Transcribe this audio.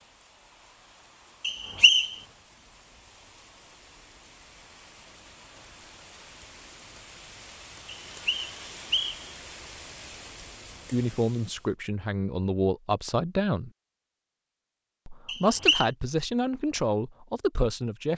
The uniform inscription hanging on the wall upside down must have had possession and control of the person of Jeff